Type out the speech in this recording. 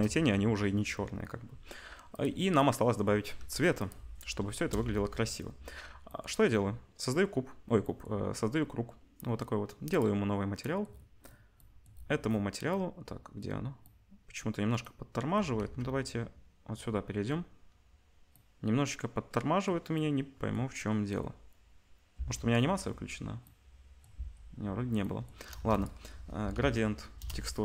тени, они уже и не черные, как бы. И нам осталось добавить цвета, чтобы все это выглядело красиво. Что я делаю? Создаю создаю круг. Вот такой вот. Делаю ему новый материал. Этому материалу... Так, где оно? Почему-то немножко подтормаживает. Ну, давайте вот сюда перейдем. Немножечко подтормаживает у меня, не пойму, в чем дело. Может, у меня анимация выключена? Не, вроде не было. Ладно. Градиент текстуры.